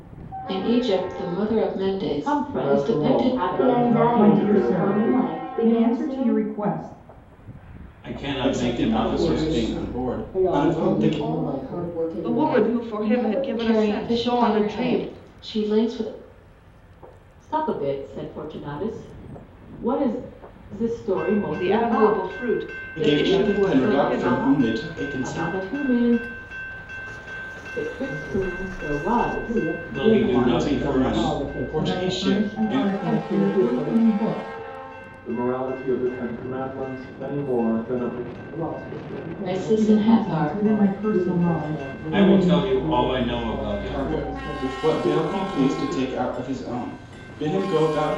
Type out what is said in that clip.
In Egypt, the mother of Mendes is depicted. In answer to your request, I cannot make the officers king on board. The woman who for him had given us that show on the tree. She links with. Stop a bit, said Fortunatus. What is this story mostly the admirable fruit? They gave nothing and regard from whom they took a consent. The Will he do nothing for us? Portuguese ship. The morality of the Ten Commandments, any more than of the Isis and Hathor. Within my personal knowledge. I will tell you all I know about Yahweh. With what Baal he pleased to take out of his own. Bid him go about